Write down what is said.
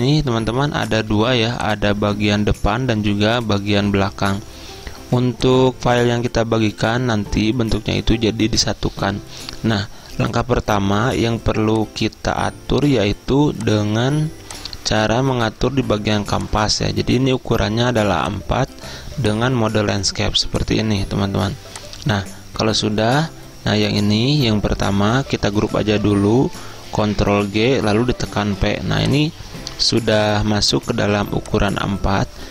Ini teman-teman ada dua ya, ada bagian depan dan juga bagian belakang. Untuk file yang kita bagikan nanti bentuknya itu jadi disatukan. Nah, langkah pertama yang perlu kita atur yaitu dengan cara mengatur di bagian kanvas ya. Jadi ini ukurannya adalah 4 dengan mode landscape seperti ini teman-teman. Nah, kalau sudah, nah yang ini yang pertama kita grup aja dulu, Ctrl G lalu ditekan P. Nah, ini sudah masuk ke dalam ukuran 4.